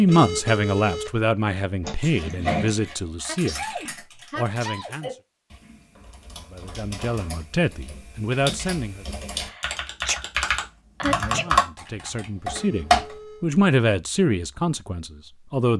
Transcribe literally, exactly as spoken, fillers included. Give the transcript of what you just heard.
Three months having elapsed without my having paid any visit to Lucia, or having answered by the Damigella Martetti, and without sending her to take certain proceedings, which might have had serious consequences, although